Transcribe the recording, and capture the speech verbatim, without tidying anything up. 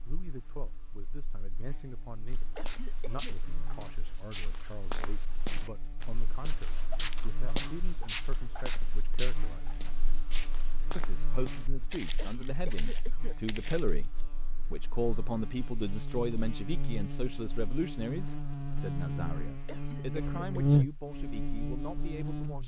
Louis the Twelfth was this time advancing upon Naples, not with the cautious ardor of Charles the Eighth, but, on the contrary, with that prudence and circumspection which characterized him. Notice posted in the streets under the heading, "To the Pillory," which calls upon the people to destroy the Mensheviki and socialist revolutionaries, said Nazario. It's a crime which you Bolsheviki will not be able to wash